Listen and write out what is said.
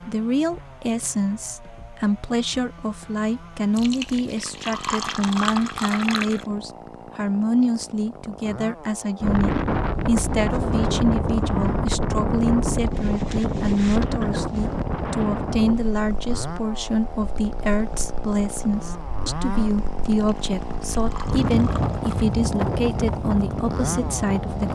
The real essence and pleasure of life can only be extracted when mankind labors harmoniously together as a unit, instead of each individual struggling separately and murderously to obtain the largest portion of the earth's blessings. To view the object sought, even if it is located on the opposite side of the